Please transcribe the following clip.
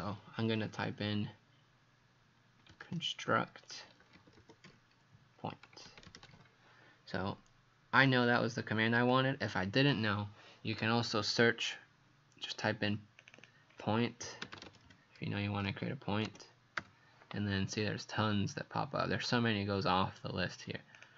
So I'm going to type in construct point. So I know that was the command I wanted. If I didn't know, you can also search, just type in point if you know you want to create a point, and then see there's tons that pop up. There's so many, it goes off the list here.